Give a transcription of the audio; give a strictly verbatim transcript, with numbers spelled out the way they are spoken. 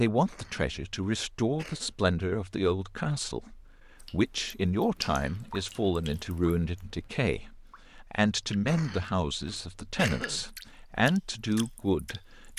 They want the treasure to restore the splendor of the old castle, which in your time is fallen into ruin and decay, and to mend the houses of the tenants, and to do good